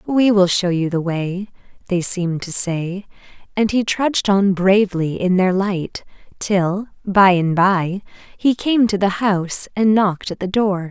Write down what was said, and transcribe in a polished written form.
"We will show you the way," they seemed to say, and he trudged on bravely in their light, till, by and by, he came to the house and knocked at the door.